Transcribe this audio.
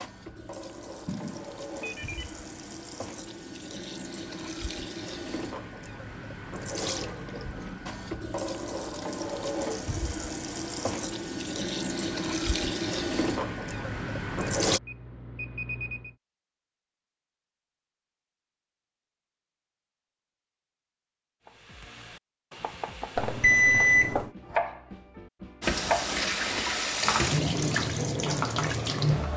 (no speech)